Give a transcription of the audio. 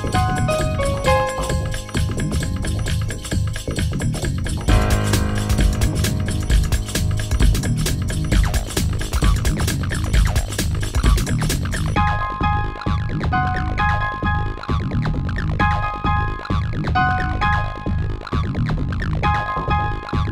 (no speech)